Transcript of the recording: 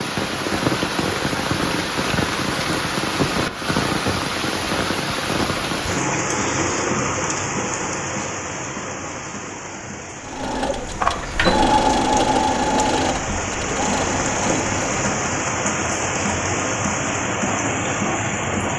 (no speech)